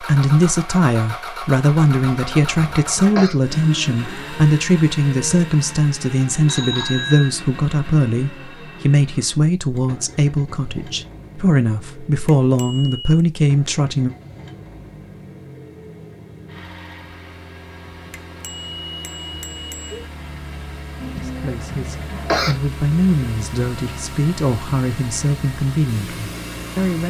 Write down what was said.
and in this attire, rather wondering that he attracted so little attention, and attributing the circumstance to the insensibility of those who got up early, he made his way towards Abel Cottage. Sure enough, before long the pony came trotting. This place his, and would by no means dirty his feet or hurry himself inconveniently. Very